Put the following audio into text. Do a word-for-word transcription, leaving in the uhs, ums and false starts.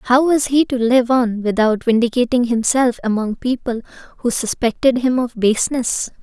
How was he to live on without vindicating himself among people who suspected him of baseness?